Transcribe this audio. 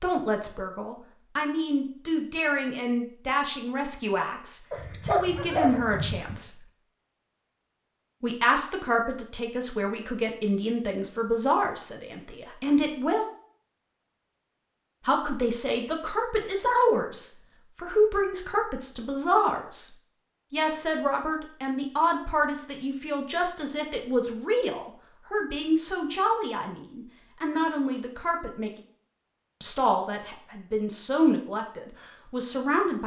Don't let's burgle. I mean, do daring and dashing rescue acts till we've given her a chance. We asked the carpet to take us where we could get Indian things for bazaars, said Anthea, and it will. How could they say, the carpet is ours? For who brings carpets to bazaars? Yes, said Robert, and the odd part is that you feel just as if it was real, her being so jolly, I mean, and not only the carpet-making stall that had been so neglected was surrounded by